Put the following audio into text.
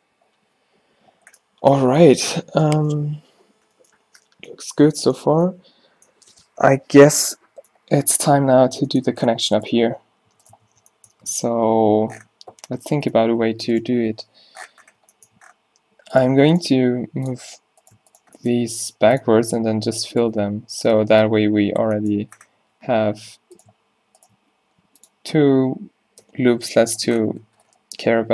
All right, looks good so far. I guess it's time now to do the connection up here. So let's think about a way to do it. I'm going to move these backwards and then just fill them, so that way we already have 2 loops less to care about.